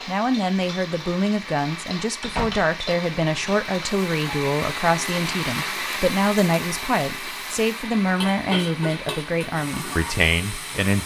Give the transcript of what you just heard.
Now and then they heard the booming of guns, and just before dark there had been a short artillery duel across the Antietam, but now the night was quiet, save for the murmur and movement of a great army. Retain and